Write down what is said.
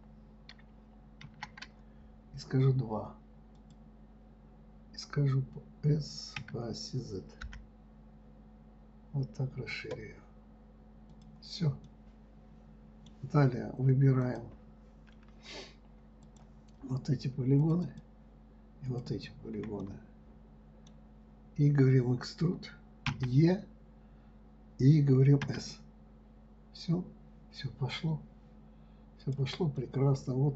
И скажу 2. И скажу S по оси Z. Вот так расширяю. Все. Далее выбираем вот эти полигоны и вот эти полигоны. И говорим extrude E и говорим S. Все пошло. Все пошло прекрасно. Вот